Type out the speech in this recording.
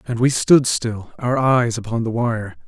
and we stood still, our eyes upon the wire.